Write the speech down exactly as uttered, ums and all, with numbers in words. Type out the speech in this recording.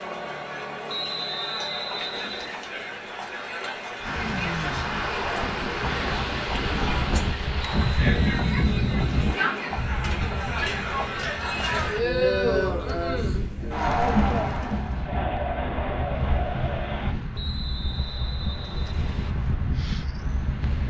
Ew. Mm-mm.